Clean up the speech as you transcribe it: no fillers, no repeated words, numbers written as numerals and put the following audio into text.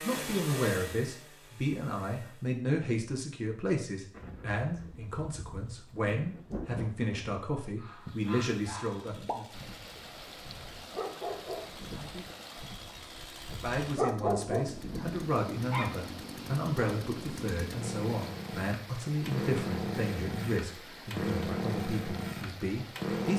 Not being aware of this, B and I made no haste to secure places, and, in consequence, when, having finished our coffee, we leisurely strolled up. A bag was in one space, and a rug in another, an umbrella booked a third, and so on. Man utterly indifferent to danger and risk, ignored by other people, was B.